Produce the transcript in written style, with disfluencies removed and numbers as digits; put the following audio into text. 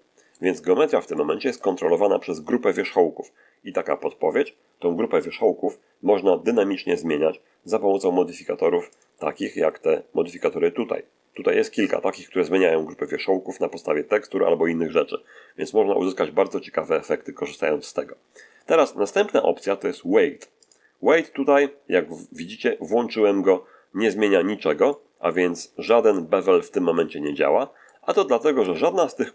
Więc geometria w tym momencie jest kontrolowana przez grupę wierzchołków i taka podpowiedź, tą grupę wierzchołków można dynamicznie zmieniać za pomocą modyfikatorów takich jak te modyfikatory tutaj. Tutaj jest kilka takich, które zmieniają grupę wierzchołków na podstawie tekstur albo innych rzeczy, więc można uzyskać bardzo ciekawe efekty korzystając z tego. Teraz następna opcja to jest Weight. Weight tutaj, jak widzicie, włączyłem go, nie zmienia niczego, a więc żaden bevel w tym momencie nie działa, a to dlatego, że żadna z tych